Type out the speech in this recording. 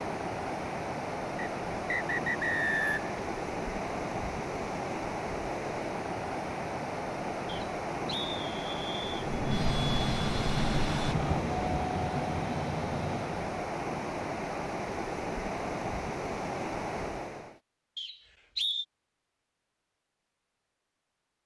(no speech)